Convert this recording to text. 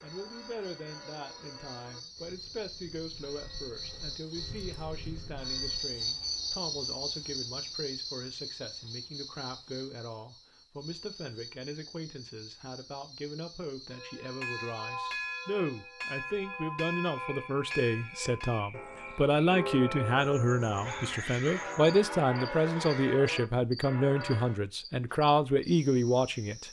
and we'll do better than that in time, but it's best to go slow at first, until we see how she's standing the strain. Tom was also given much praise for his success in making the craft go at all, for Mr. Fenwick and his acquaintances had about given up hope that she ever would rise. "No, I think we've done enough for the first day," said Tom. "But I'd like you to handle her now, Mr. Fenwick." By this time, the presence of the airship had become known to hundreds, and crowds were eagerly watching it.